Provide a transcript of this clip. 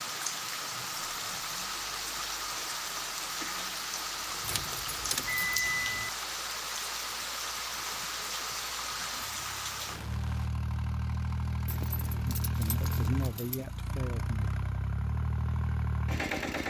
Yet for me.